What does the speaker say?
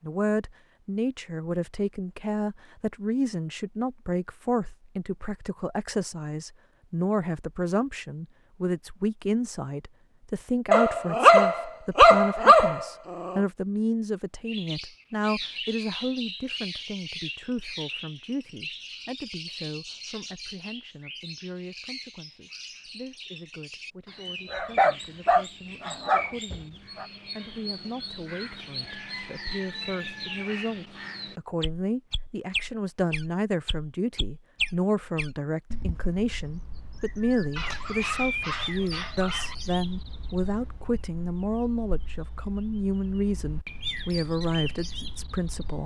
In a word, nature would have taken care that reason should not break forth into practical exercise, nor have the presumption, with its weak insight, to think out for itself the plan of happiness, and of the means of attaining it. Now, it is a wholly different thing to be truthful from duty, and to be so from apprehension of injurious consequences. This is a good which is already present in the person who acts accordingly, and we have not to wait for it to appear first in the result. Accordingly, the action was done neither from duty, nor from direct inclination, but merely with a selfish view. Thus, then, without quitting the moral knowledge of common human reason, we have arrived at its principle.